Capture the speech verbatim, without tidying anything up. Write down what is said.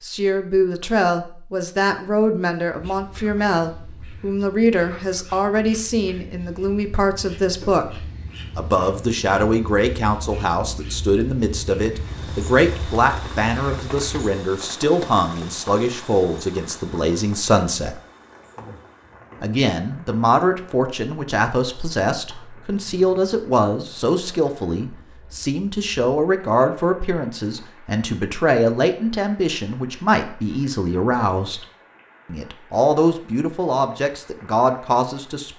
Sieur Boulatruelle was that road mender of Montfermeil whom the reader has already seen in the gloomy parts of this book. Above the shadowy gray council house that stood in the midst of it, the great black banner of the surrender still hung in sluggish folds against the blazing sunset. Again, the moderate fortune which Athos possessed, concealed as it was so skillfully, seemed to show a regard for appearances and to betray a latent ambition which might be easily aroused. It, all those beautiful objects that God causes to